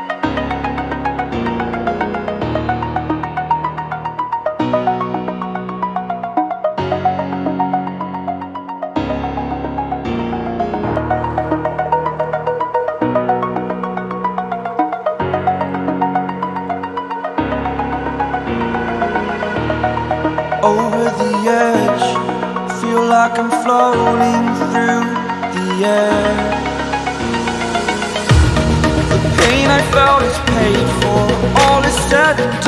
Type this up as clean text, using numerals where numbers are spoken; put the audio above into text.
Over the edge, feel like I'm floating through the air. The pain I felt is paid for, all is said and done.